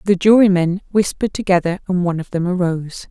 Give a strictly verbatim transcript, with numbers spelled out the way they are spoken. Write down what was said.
The jurymen whispered together, and one of them arose.